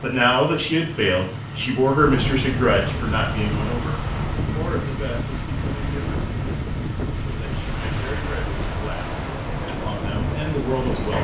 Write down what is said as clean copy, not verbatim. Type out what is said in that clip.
But now that she had failed, she bore her mistress a grudge for not being won over. More of the best was becoming different, so that she might very readily laugh upon them, and the world as well.